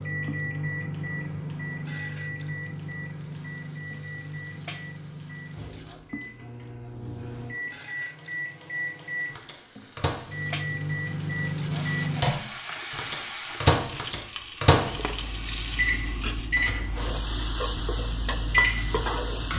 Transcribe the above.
(no speech)